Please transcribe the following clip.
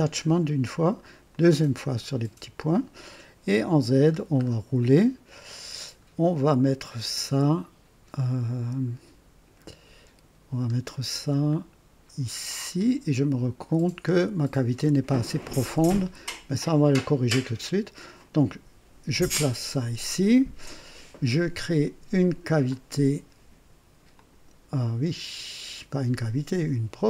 attachment d'une fois, deuxième fois sur les petits points, et en Z, on va rouler, on va mettre ça, ici, et je me rends compte que ma cavité n'est pas assez profonde, mais ça on va le corriger tout de suite. Donc je place ça ici, je crée une cavité, ah oui, pas une cavité, une probe.